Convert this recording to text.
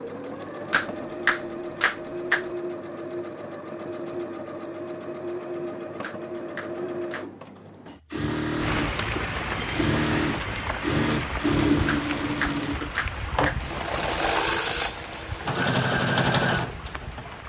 (no speech)